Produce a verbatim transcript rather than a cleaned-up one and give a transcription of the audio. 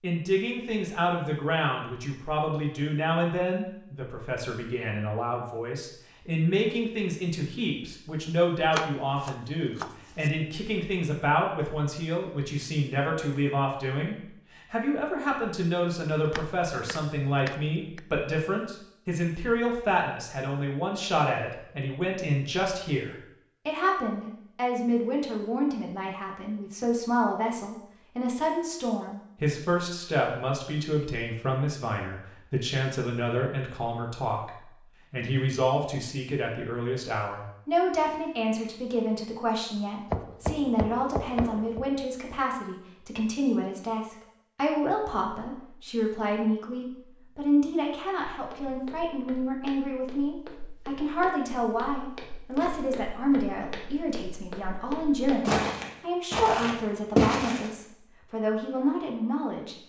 "In digging things out of the ground, which you probably do now and then," the professor began in a loud voice, "in making things into heaps, which no doubt you often do, and in kicking things about with one's heel, which you seem never to leave off doing, have you ever happened to notice another professor something like me, but different? His Imperial Fatness had only one shot at it, and he went in just here." It happened, as Midwinter warned him it might happen with so small a vessel, in a sudden storm. His first step must be to obtain from Miss Viner the chance of another and calmer talk, and he resolved to seek it at the earliest hour. No definite answer to be given to the question yet, seeing that it all depends on Midwinter's capacity to continue at his desk. "I will, papa," she replied meekly, "but indeed I cannot help feeling frightened when you are angry with me. I can hardly tell why, unless it is that Armadale irritates me beyond all endurance. I am sure Arthur is at the bottom of this, for though he will not acknowledge,